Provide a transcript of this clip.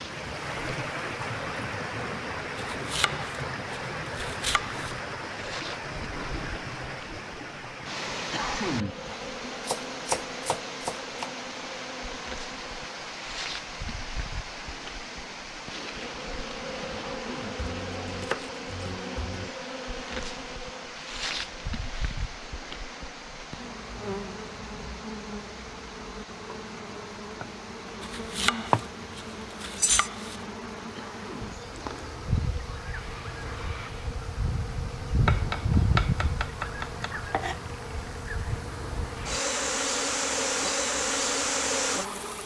(no speech)